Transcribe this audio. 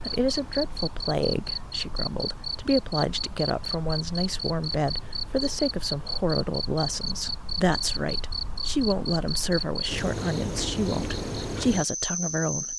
"But it is a dreadful plague," she grumbled, "to be obliged to get up from one's nice warm bed for the sake of some horrid old lessons." "That's right. She won't let 'em serve her with short onions, she won't. She has a tongue of her own.